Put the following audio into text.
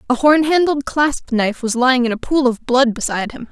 A horn-handled clasp knife was lying in a pool of blood beside him.